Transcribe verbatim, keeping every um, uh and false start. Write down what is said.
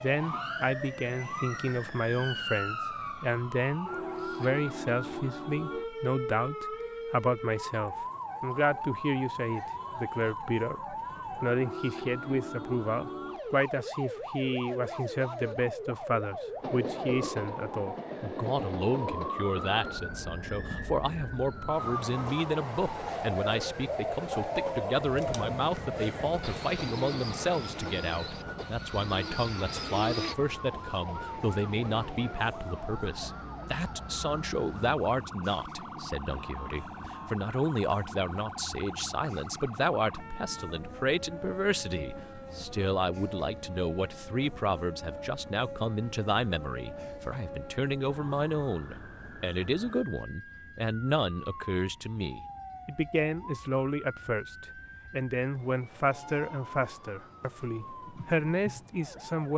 Then I began thinking of my own friends, and then, very selfishly, no doubt, about myself. "I'm glad to hear you say it," declared Peter, nodding his head with approval, quite as if he was himself the best of fathers, which he isn't at all. "God alone can cure that," said Sancho, "for I have more proverbs in me than a book, and when I speak they come so thick together into my mouth that they fall to fighting among themselves to get out. That's why my tongue lets fly the first that come, though they may not be pat to the purpose." "That, Sancho, thou art not," said Don Quixote, "for not only art thou not sage silence, but thou art pestilent prate and perversity. Still, I would like to know what three proverbs have just now come into thy memory, for I have been turning over mine own, and it is a good one, and none occurs to me." It began slowly at first, and then went faster and faster. Carefully. "Her nest is somewhere